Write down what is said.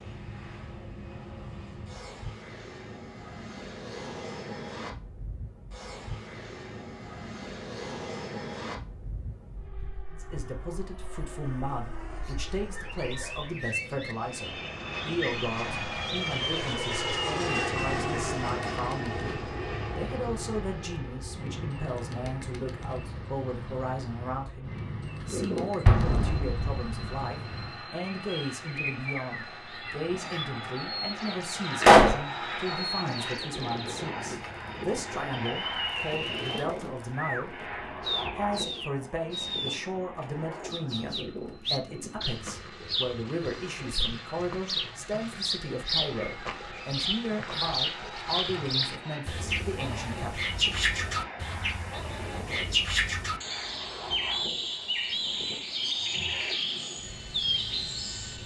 Is deposited fruitful mud, which takes the place of the best fertilizer. The old gods came by witnesses all utilized this night farming. They had also that genius which impels man to look out over the horizon around him, see more of the material problems of life, and gaze into the beyond, gaze intently and never cease gazing till he finds what his mind seeks. This triangle, called the Delta of the Nile, has for its base the shore of the Mediterranean. At its apex, where the river issues from the corridor, stands the city of Cairo, and nearby are the ruins of Memphis, the ancient capital.